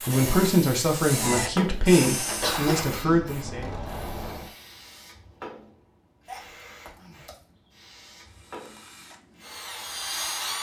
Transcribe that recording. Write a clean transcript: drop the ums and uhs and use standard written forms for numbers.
When persons are suffering from acute pain, you must have heard them say,